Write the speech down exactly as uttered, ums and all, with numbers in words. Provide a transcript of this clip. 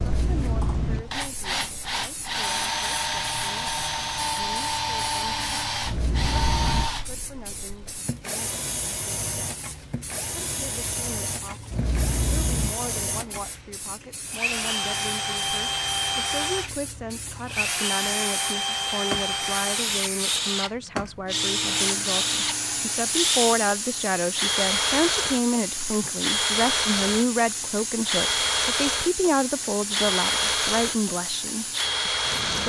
Pockets, more than one bedroom for your purse. The Sylvia quick sense caught up the manner in which Missus Corney had applied the way in which her mother's housewifery had been exalted. And stepping forward out of the shadows, she said, down she came in a twinkling, dressed in her new red cloak and hood, her face peeping out of the folds of the latter, bright and blushing.